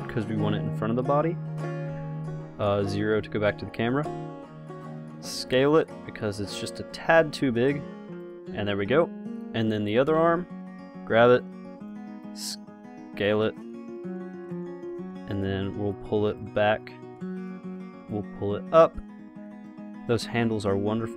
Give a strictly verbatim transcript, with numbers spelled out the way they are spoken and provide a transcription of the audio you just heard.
because we want it in front of the body. Uh, zero to go back to the camera. Scale it because it's just a tad too big. And there we go. And then the other arm, grab it, scale it, and then we'll pull it back. We'll pull it up. Those handles are wonderful.